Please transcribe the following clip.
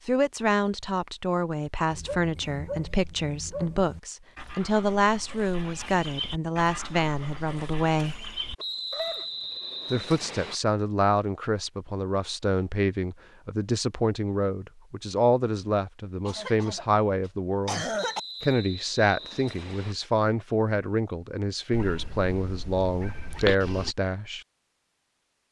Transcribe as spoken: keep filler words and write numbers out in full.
through its round-topped doorway past furniture and pictures and books, until the last room was gutted and the last van had rumbled away. Their footsteps sounded loud and crisp upon the rough stone paving of the disappointing road, which is all that is left of the most famous highway of the world. Kennedy sat thinking, with his fine forehead wrinkled and his fingers playing with his long, fair mustache.